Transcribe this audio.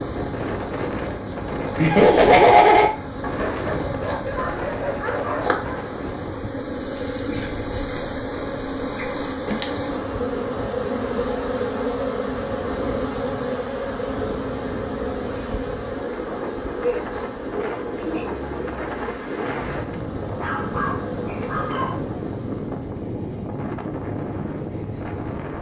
(no speech)